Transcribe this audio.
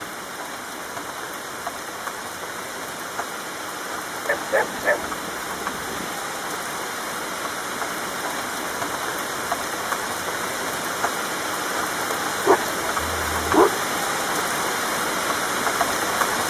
(no speech)